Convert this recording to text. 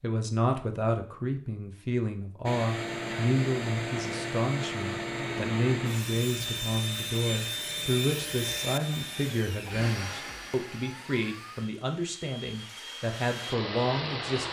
It was not without a creeping feeling of awe mingled with his astonishment that Nathan gazed upon the door through which this silent figure had vanished. To be free from the understanding that had for long existed